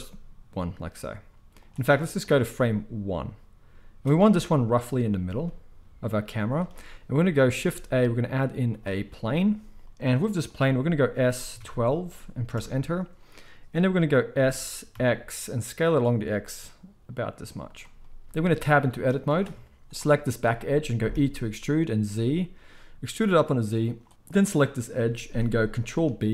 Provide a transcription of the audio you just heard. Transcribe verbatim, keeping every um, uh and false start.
one like so. In fact, let's just go to frame one. And we want this one roughly in the middle of our camera. And we're going to go Shift A, we're going to add in a plane. And with this plane, we're going to go S twelve and press enter. And then we're going to go S, X, and scale it along the X about this much. Then we're going to tab into edit mode, select this back edge and go E to extrude and Z. Extrude it up on a Z. Then select this edge and go Control B